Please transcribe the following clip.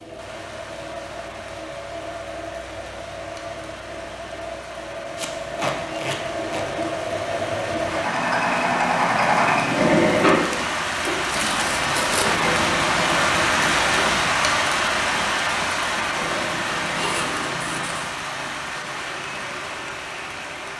(no speech)